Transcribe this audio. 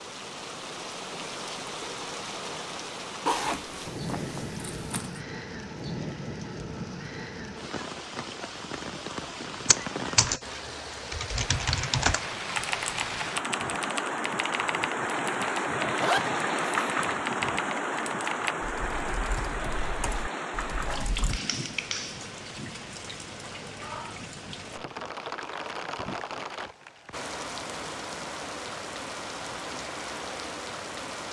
(no speech)